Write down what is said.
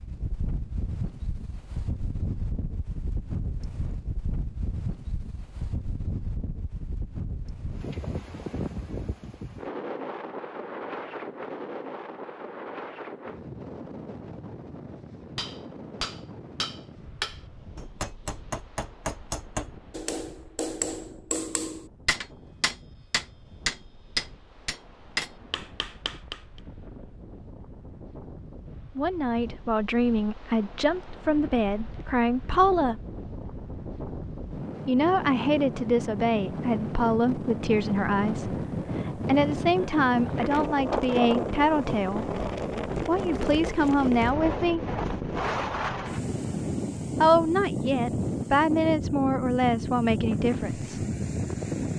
One night, while dreaming, I jumped from the bed, crying, "Paula!" You know, I hated to disobey, added Paula, with tears in her eyes. And at the same time, I don't like to be a tattletale. Won't you please come home now with me? Oh, not yet. 5 minutes more or less won't make any difference.